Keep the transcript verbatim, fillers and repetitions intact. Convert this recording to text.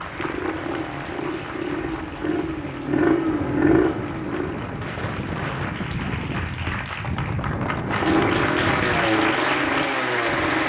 (no speech)